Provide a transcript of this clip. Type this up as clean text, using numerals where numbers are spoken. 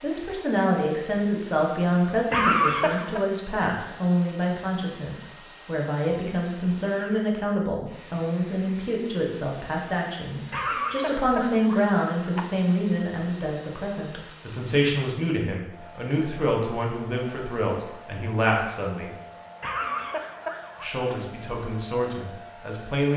This personality extends itself beyond present existence to what is past only by consciousness, whereby it becomes concerned and accountable, owns and imputes to itself past actions, just upon the same ground and for the same reason as it does the present. The sensation was new to him, a new thrill to one who lived for thrills, and he laughed suddenly. Shoulders betokened the swordsman, as plainly